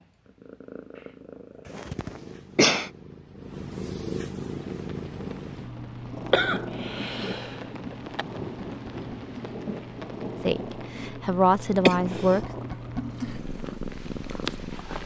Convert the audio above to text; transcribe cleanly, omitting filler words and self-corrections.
Say, have rots device work?